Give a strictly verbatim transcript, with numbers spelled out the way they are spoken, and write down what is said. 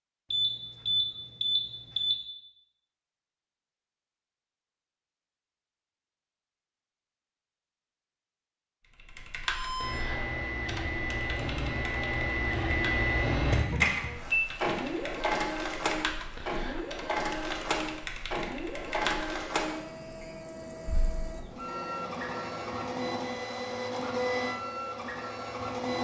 (no speech)